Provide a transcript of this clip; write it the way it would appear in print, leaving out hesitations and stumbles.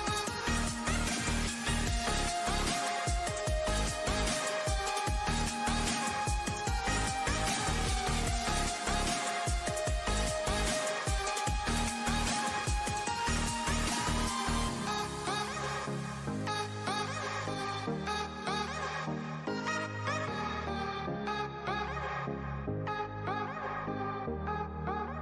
(no speech)